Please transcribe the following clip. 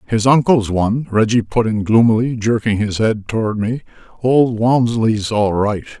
His uncle's one, Reggie put in gloomily, jerking his head toward me. Old Walmsley's all right.